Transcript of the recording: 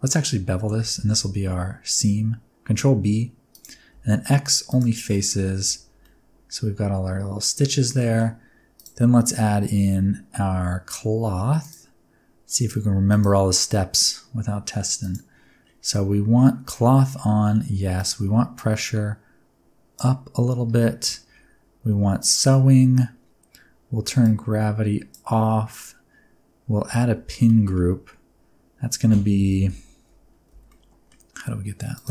Let's actually bevel this, and this will be our seam. Control B, and then X only faces, so we've got all our little stitches there. Then let's add in our cloth. Let's see if we can remember all the steps without testing. So we want cloth on, yes. We want pressure up a little bit. We want sewing. We'll turn gravity off. We'll add a pin group. That's going to be, how do we get that?